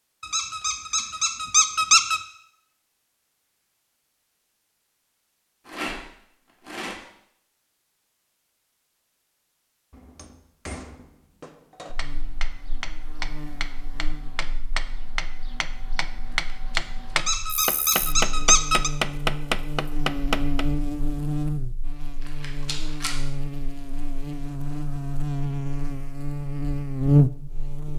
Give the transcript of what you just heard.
(no speech)